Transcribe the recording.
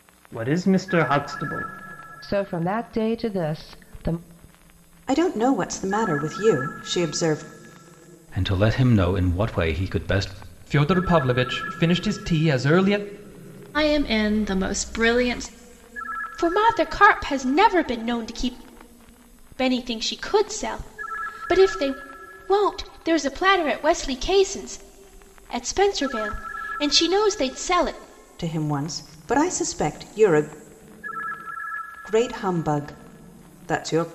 What is Mr. Huxtable? So from that day to this, I don't know what's the matter with you, she observed. And to let him know in what way he could best... Fyodor Pavlovich finished his tea as early as... I am in the most brilliant... For Mother Carp has never been known to keep anything she could sell. But if they won't, there's a platter at Wesley Cayson's, at Spencervale, and she knows they'd sell it to him once. But I suspect you're a great humbug. That's your